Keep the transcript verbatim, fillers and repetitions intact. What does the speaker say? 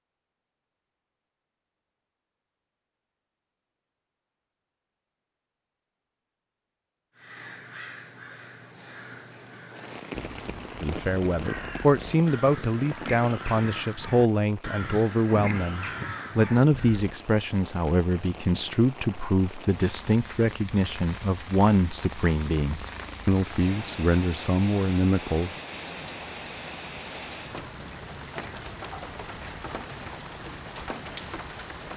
In fair weather, for it seemed about to leap down upon the ship's whole length and to overwhelm them. Let none of these expressions, however, be construed to prove the distinct recognition of one supreme being. No fields render some more inimical.